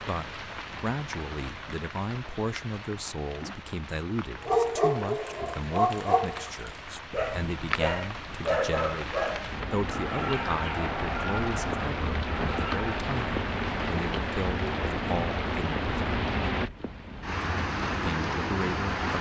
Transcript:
But gradually the divine portion of their souls became diluted with too much of the mortal admixture, and they began to degenerate, though to the outward eye they appeared glorious as ever at the very time when they were filled with all the Lord. The Liberator of